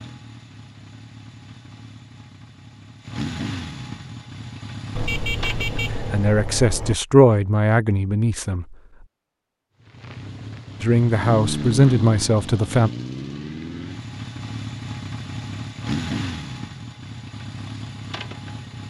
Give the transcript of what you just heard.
and their excess destroyed my agony beneath them. Entering the house, presented myself to the family.